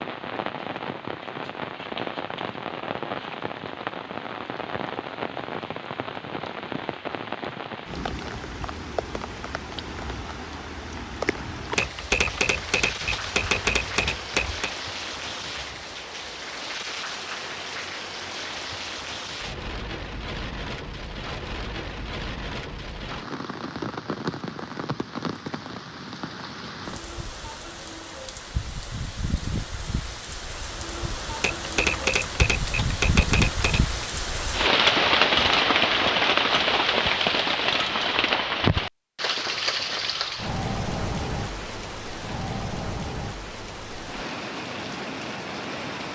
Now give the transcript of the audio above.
(no speech)